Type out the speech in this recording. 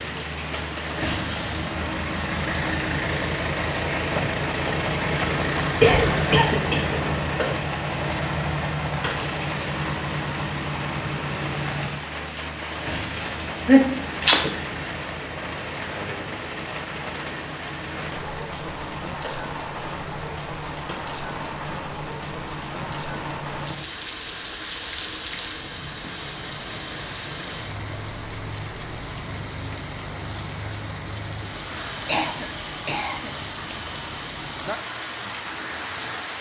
(no speech)